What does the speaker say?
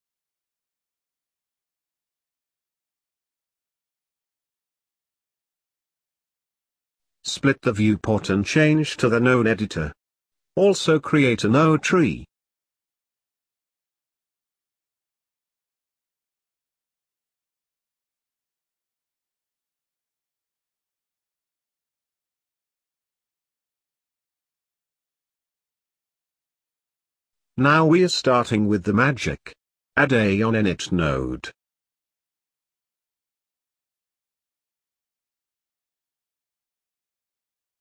Split the viewport and change to the node editor. Also create a node tree. Now we are starting with the magic. Add a onInit node.